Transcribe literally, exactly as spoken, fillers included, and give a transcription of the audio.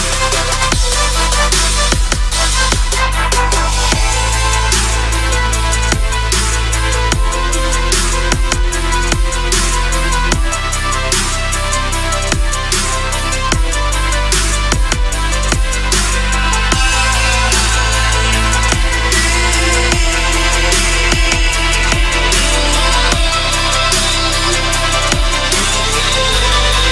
(no speech)